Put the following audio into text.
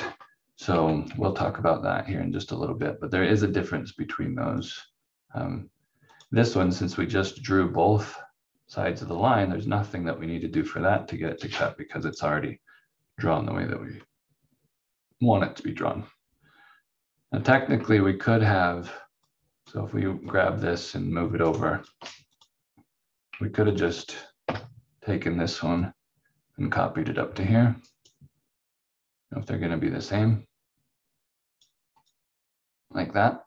So we'll talk about that here in just a little bit, but there is a difference between those. This one, since we just drew both sides of the line, there's nothing that we need to do for that to get it to cut because it's already drawn the way that we want it to be drawn. Now, technically we could have, so if we grab this and move it over, we could have just taken this one and copied it up to here. If they're going to be the same, like that.